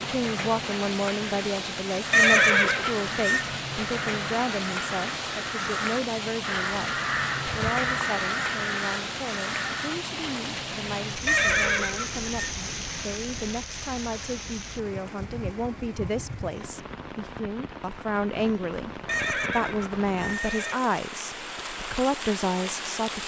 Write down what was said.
King was walking one morning by the edge of the lake, lamenting his cruel fate, and thinking of drowning himself, but could get no diversion in what, when all of a sudden, turning round the corner, whom should he meet but a mighty decent young man coming up to him. "Say, the next time I take thee curio hunting it won't be to this place," he fumed. Frowned angrily. That was the man, but his eyes, the collector's eyes, sought the